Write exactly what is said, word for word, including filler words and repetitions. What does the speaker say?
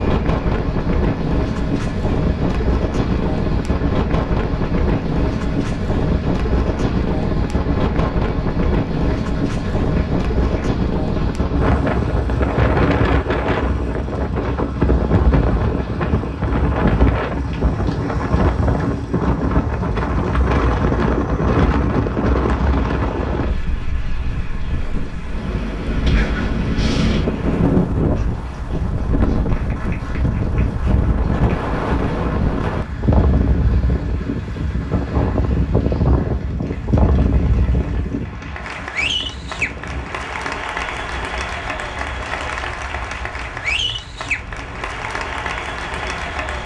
(no speech)